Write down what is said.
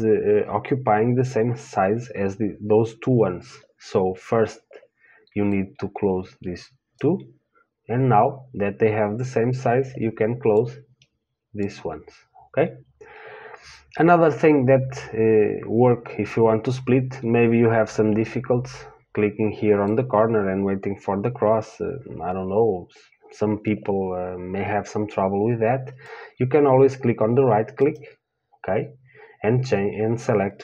occupying the same size as those two ones. So first you need to close these two, and now that they have the same size, you can close these ones. Okay. Another thing that work if you want to split, maybe you have some difficulties clicking here on the corner and waiting for the cross. I don't know, some people may have some trouble with that. You can always click on the right click, okay, and change and select